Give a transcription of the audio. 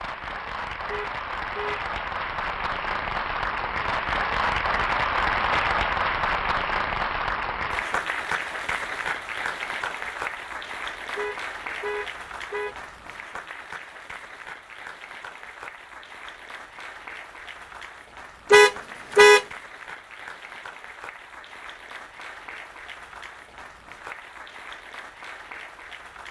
(no speech)